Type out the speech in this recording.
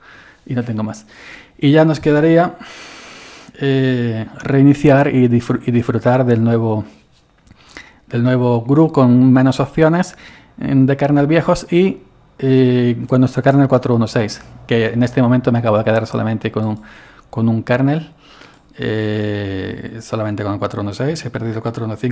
y no tengo más. Y ya nos quedaría reiniciar y disfrutar del nuevo GRU con menos opciones de kernel viejos y con nuestro kernel 4.1.6, que en este momento me acabo de quedar solamente con un kernel, solamente con el 4.1.6, he perdido 4.1.5.